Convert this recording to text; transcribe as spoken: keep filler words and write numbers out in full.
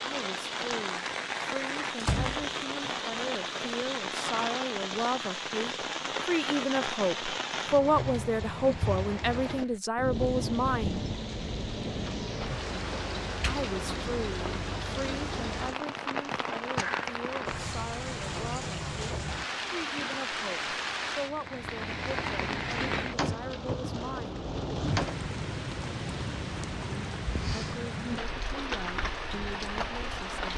It is free. Free from every human fire of fear or sorrow or love or hate. Free even of hope. For what was there to hope for when everything desirable was mine? I was free. Free from every human fire of fear or sorrow or love or hate. Free even of hope. For what was there to hope for when everything desirable was mine? I proved perfectly right in the diagnosis of